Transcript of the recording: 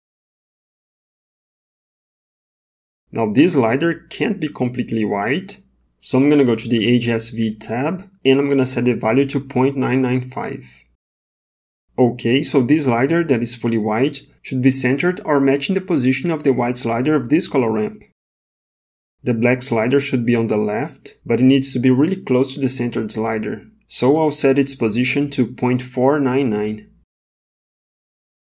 Now this slider can't be completely white, so I'm going to go to the HSV tab and I'm going to set the value to 0.995. Okay, so this slider that is fully white should be centered or matching the position of the white slider of this color ramp. The black slider should be on the left, but it needs to be really close to the centered slider, so I'll set its position to 0.499.